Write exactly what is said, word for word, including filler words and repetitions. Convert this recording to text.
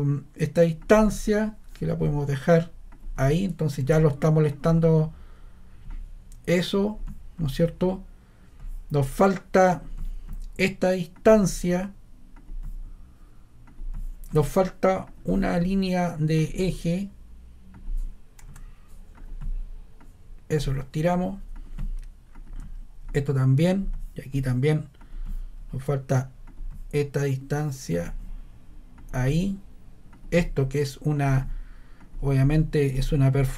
esta distancia que la podemos dejar ahí, entonces ya lo está molestando eso, ¿no es cierto? Nos falta esta distancia, nos falta una línea de eje, eso lo estiramos, esto también, y aquí también nos falta esta distancia ahí, esto que es una, obviamente es una perforación